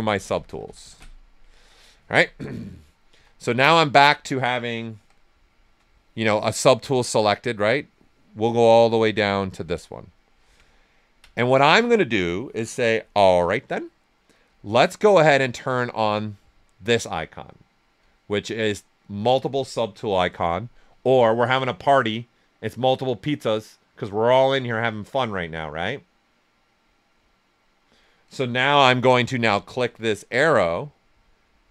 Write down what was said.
my subtools. All right. So now I'm back to having, you know, a subtool selected, right? We'll go all the way down to this one. And what I'm going to do is say, all right, then let's go ahead and turn on this icon, which is multiple subtool icon, or we're having a party. It's multiple pizzas because we're all in here having fun right now, right? So now I'm going to now click this arrow